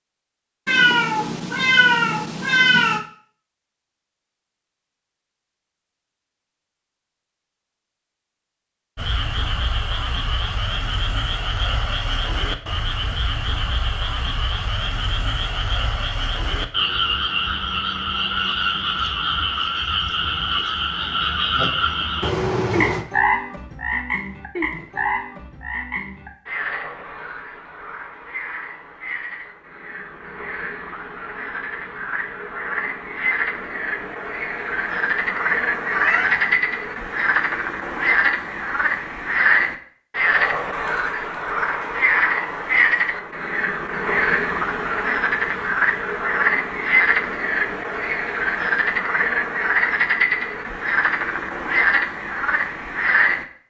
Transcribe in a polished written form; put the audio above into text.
(no speech)